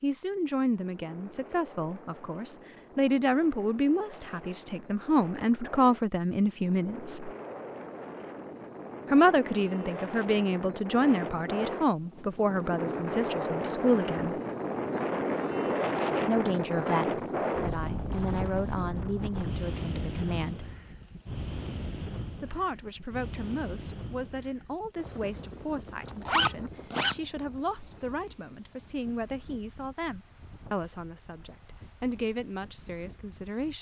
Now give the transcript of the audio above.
He soon joined them again, successful, of course. Lady Dalrymple would be most happy to take them home, and would call for them in a few minutes. Her mother could even think of her being able to join their party at home, before her brothers and sisters went to school again. "No danger of that," said I, and then I rode on, leaving him to attend to the command. The part which provoked her most was that in all this waste of foresight and caution she should have lost the right moment for seeing whether he saw them. Jealous on the subject, and gave it much serious consideration.